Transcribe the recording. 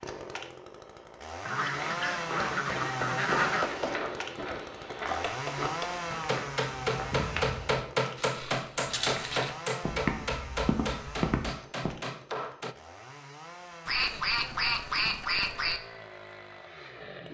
(no speech)